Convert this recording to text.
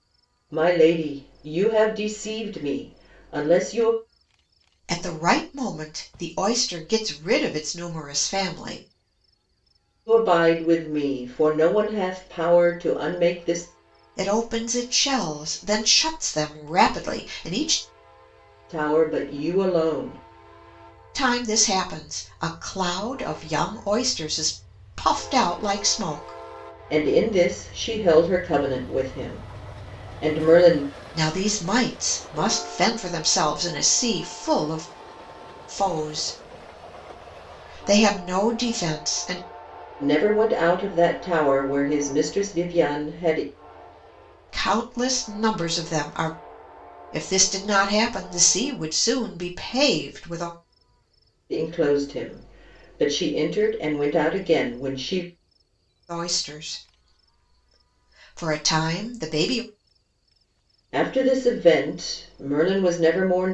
My lady, you have deceived me, unless you... At the right moment, the oyster gets rid of its numerous family. Abide with me, for no one hath power to unmake this... It opens its shells, then shuts them rapidly, and each tower but you alone. Time this happens, a cloud of young oysters is puffed out like smoke. And in this she held her covenant with him. And Merlin... Now these mites must fend for themselves in a sea full of foes. They have no defense, and never went out of that tower where his mistress Viviane had... Countless numbers of them are... If this did not happen, the sea would soon be paved with a... Enclosed him, but she entered and went out again when she... Oysters. For a time, the baby... After this event, Merlin was never more